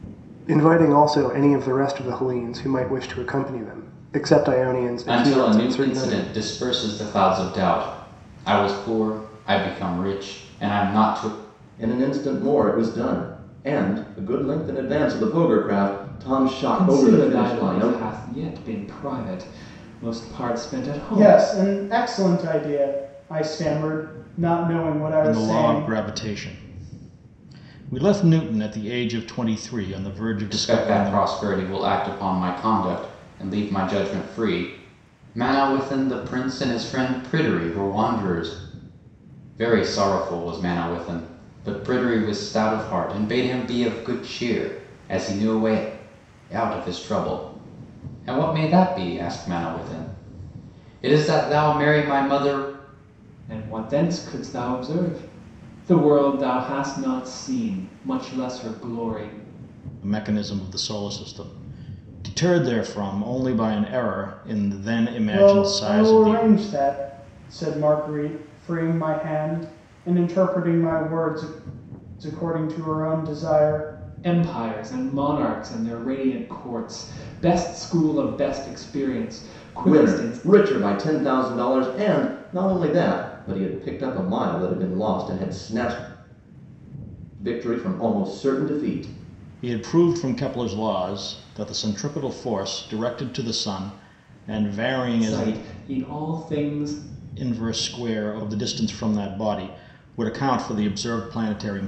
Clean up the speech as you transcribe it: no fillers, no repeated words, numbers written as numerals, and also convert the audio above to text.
inviting also any of the rest of the Hellenes who might wish to accompany them, except Ionians and until a new incident disperses the clouds of doubt. I was poor, I become rich, and I'm not to... In an instant more it was done, and, a good length in advance of the poker craft, Tom shot over the finish line. Hath yet been private, most part spent at home. Yes, an excellent idea, I stammered, not knowing what I was saying. The law of gravitation. We left Newton at the age of 23 on the verge of discovering that prosperity will act upon my conduct and leave my judgment free. Manawithan the prince and his friend Pryderi were wanderers. Very sorrowful was Manawithan, but Pryderi was stout of heart and bade him be of good cheer, as he knew a way out of his trouble. And what may that be? Asked Manawithan. It is that thou marry my mother. And what thence couldst thou observe? The world thou hast not seen, much less her glory. The mechanism of the solar system. Deterred therefrom only by an error in the then imagined size of the... Well, I will arrange that, said Marguerite, freeing my hand and interpreting my words according to her own desire. Empires and monarchs and their radiant courts, best school of best experience, winner, richer by $10,000, and not only that, but he had picked up a mile that had been lost and had snatched victory from almost certain defeat. He had proved from Kepler's laws that the centripetal force directed to the sun and varying as in all things inverse square of the distance from that body would account for the observed planetary